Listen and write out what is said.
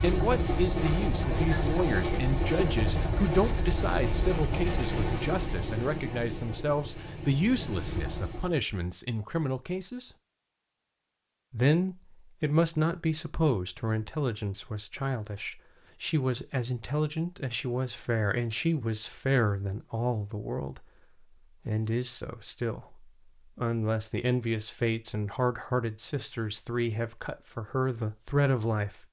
And what is the use of these lawyers and judges who don't decide civil cases with justice and recognize themselves the uselessness of punishments in criminal cases? Then it must not be supposed her intelligence was childish. She was as intelligent as she was fair, and she was fairer than all the world, and is so still, unless the envious fates and hard-hearted sisters three have cut for her the thread of life,